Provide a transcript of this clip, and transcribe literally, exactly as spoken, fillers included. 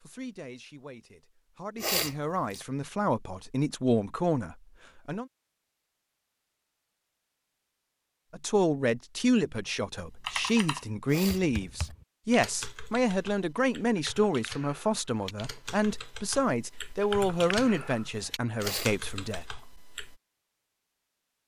For three days she waited, hardly taking her eyes from the flower pot in its warm corner. Anon a tall red tulip had shot up, sheathed in green leaves. Yes, Maya had learned a great many stories from her foster mother, and, besides, there were all her own adventures and her escapes from death.